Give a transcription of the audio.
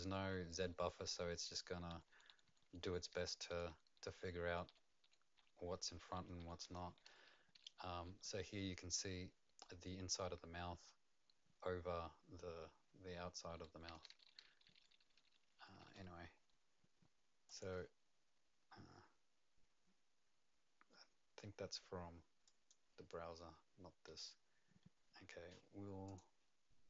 no Z buffer, so it's just gonna do its best to figure out what's in front and what's not. So here you can see the inside of the mouth over the outside of the mouth. Anyway, so I think that's from the browser, not this. Okay, we'll